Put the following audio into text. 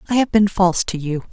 I have been false to you.